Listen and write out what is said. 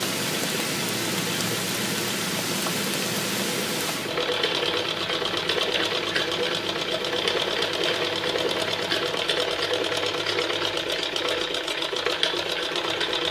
(no speech)